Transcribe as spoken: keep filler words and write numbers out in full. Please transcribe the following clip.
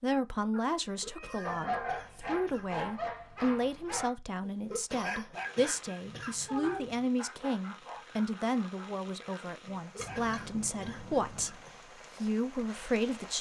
Thereupon Lazarus took the log, threw it away, and laid himself down in its stead. This day he slew the enemy's king, and then the war was over at once. Laughed and said, "What? You were afraid of the